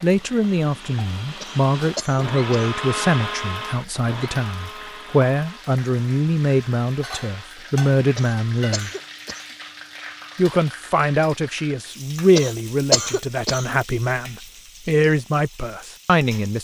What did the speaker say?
Later in the afternoon, Margaret found her way to a cemetery outside the town, where, under a newly made mound of turf, the murdered man lay. "You can find out if she is really related to that unhappy man. Here is my purse." Signing in Mr.